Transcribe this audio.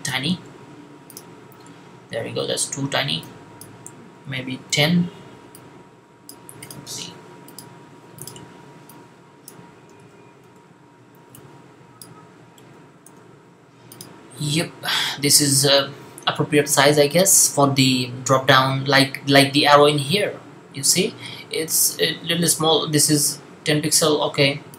tiny. There we go, that's too tiny. Maybe 10. Let's see. Yep, this is appropriate size, I guess, for the drop down, like the arrow in here. You see, it's a little small. This is 10 pixel. Okay,